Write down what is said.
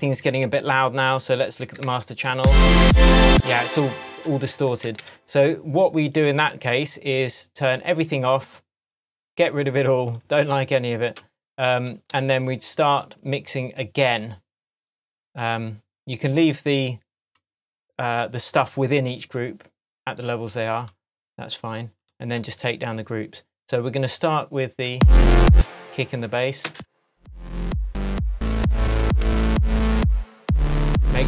think it's getting a bit loud now, so let's look at the master channel. Yeah, it's all distorted. So what we do in that case is turn everything off, get rid of it all, don't like any of it, and then we'd start mixing again. You can leave the stuff within each group at the levels they are, that's fine, and then just take down the groups. So we're going to start with the kick and the bass. Make